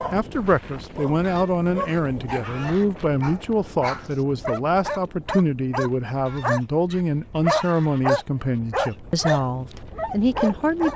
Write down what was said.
After breakfast they went out on an errand together, moved by a mutual thought that it was the last opportunity they would have of indulging in unceremonious companionship. Resolved, and he can hardly